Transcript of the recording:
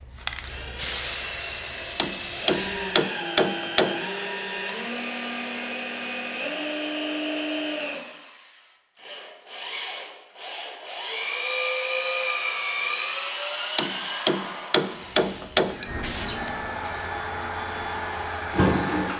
(no speech)